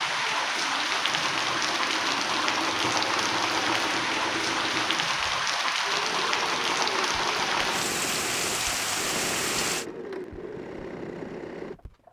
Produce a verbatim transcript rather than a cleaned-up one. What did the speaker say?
(no speech)